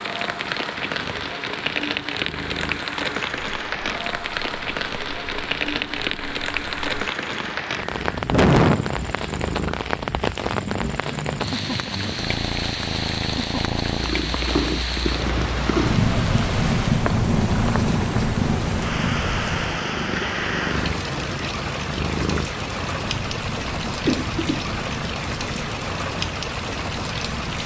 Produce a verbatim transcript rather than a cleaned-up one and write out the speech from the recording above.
(no speech)